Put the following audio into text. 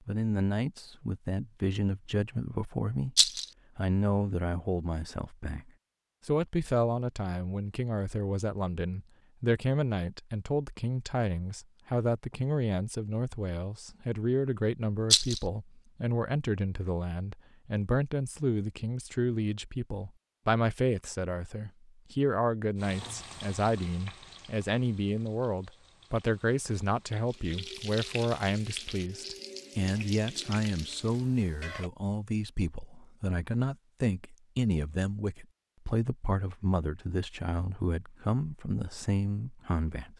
But in the nights, with that vision of judgment before me, I know that I hold myself back. So it befell on a time when King Arthur was at London, there came a knight and told the king tidings, how that the King Rience of North Wales had reared a great number of people, and were entered into the land, and burnt and slew the king's true liege people. By my faith, said Arthur, here are good knights, as I deem, as any be in the world, but their grace is not to help you, wherefore I am displeased. And yet I am so near to all these people, that I cannot think any of them wicked. Play the part of mother to this child who had come from the same convent.